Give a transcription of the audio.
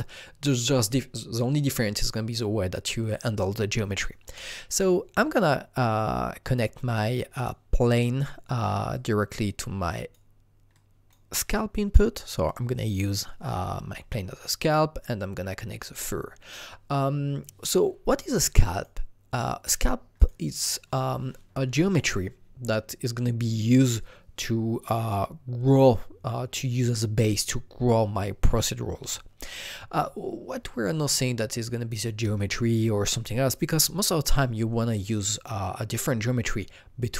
The only difference is going to be the way that you handle the geometry. So I'm gonna connect my plane directly to my scalp input. So I'm gonna use my plane as a scalp, and I'm gonna connect the fur. So what is a scalp? Scalp is a geometry that is going to be used to to use as a base to grow my procedurals. What we're not saying that is going to be the geometry or something else, because most of the time you want to use a different geometry